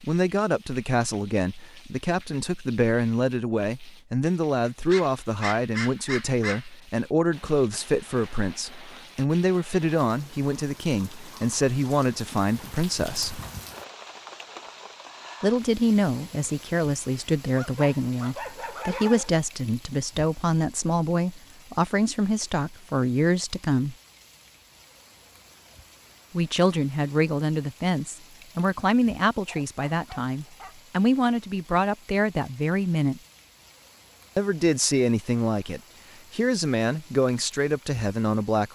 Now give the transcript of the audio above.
When they got up to the castle again, the captain took the bear and led it away, and then the lad threw off the hide and went to a tailor, and ordered clothes fit for a prince. And when they were fitted on, he went to the king, and said he wanted to find the princess. Little did he know, as he carelessly stood there at the wagon wheel, that he was destined to bestow upon that small boy offerings from his stock for years to come. We children had wriggled under the fence, and were climbing the apple trees by that time, and we wanted to be brought up there that very minute. Never did see anything like it. Here is a man going straight up to heaven on a black